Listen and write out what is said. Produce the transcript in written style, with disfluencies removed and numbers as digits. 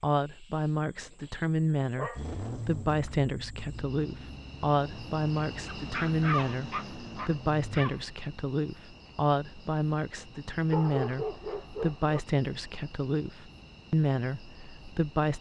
awed by Mark's determined manner. The bystanders kept aloof. Awed by Mark's determined manner. The bystanders kept aloof. Awed by Mark's determined manner. The bystanders kept aloof. The bystanders